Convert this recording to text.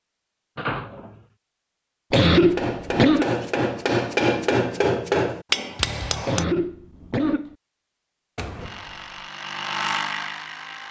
(no speech)